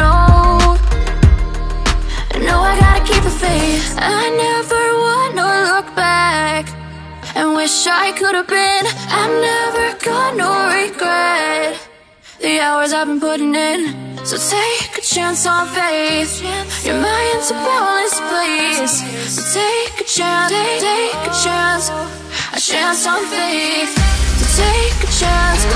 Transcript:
No, I gotta keep the faith. I never wanna look back and wish I could've been. I'm never gonna regret the hours I've been putting in. So take a chance on faith. Your mind's a boundless place. So take a chance, take a chance on faith. So take a chance.